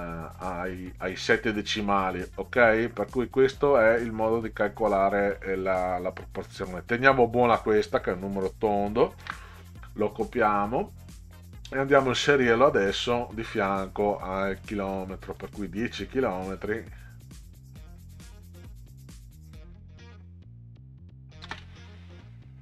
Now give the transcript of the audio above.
ai 7 decimali, ok? Per cui questo è il modo di calcolare la proporzione. Teniamo buona questa, che è un numero tondo, lo copiamo e andiamo a inserirlo adesso di fianco al chilometro, per cui 10 km